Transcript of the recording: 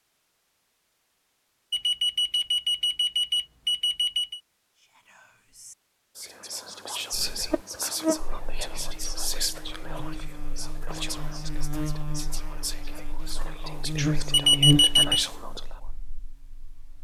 Drifted in, and I shall not allow.